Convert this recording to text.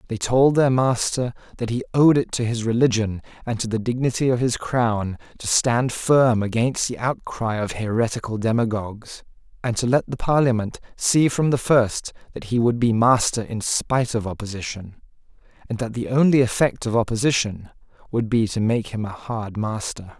They told their master that he owed it to his religion and to the dignity of his crown to stand firm against the outcry of heretical demagogues, and to let the Parliament see from the first that he would be master in spite of opposition, and that the only effect of opposition would be to make him a hard master.